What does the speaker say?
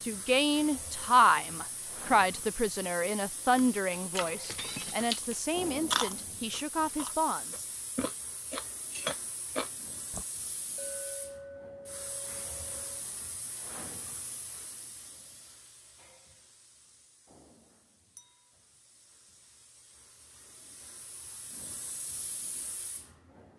"To gain time," cried the prisoner in a thundering voice, and at the same instant he shook off his bonds.